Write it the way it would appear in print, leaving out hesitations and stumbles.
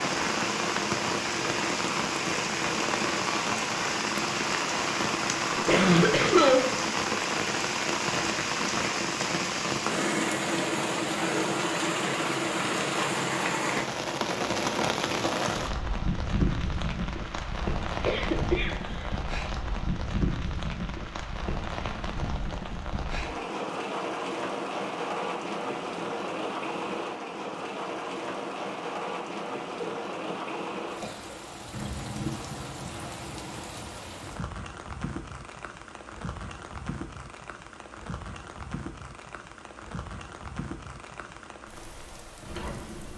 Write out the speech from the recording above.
(no speech)